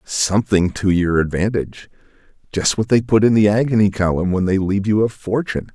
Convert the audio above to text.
something to your advantage. Just what they put in the agony column when they leave you a fortune.